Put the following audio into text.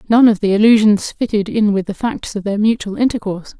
None of the illusions fitted in with the facts of their mutual intercourse.